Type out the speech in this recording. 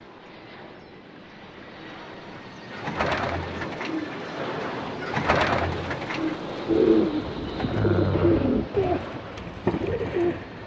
Uh,